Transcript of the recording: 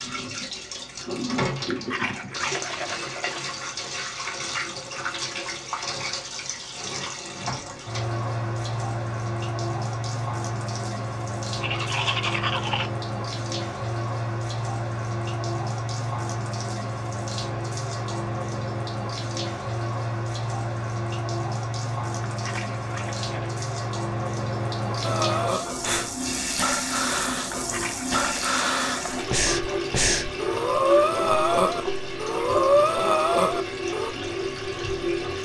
(no speech)